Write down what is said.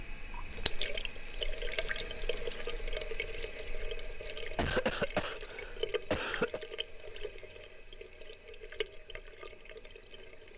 (no speech)